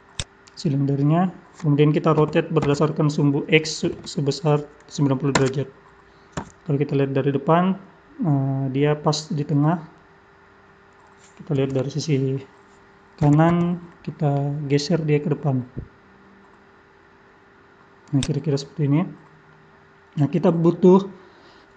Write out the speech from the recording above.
silindernya. Kemudian kita rotate berdasarkan sumbu X sebesar 90 derajat. Kalau kita lihat dari depan, dia pas di tengah. Kita lihat dari sisi kanan, kita geser dia ke depan. Nah, kira-kira seperti ini. Nah, kita butuh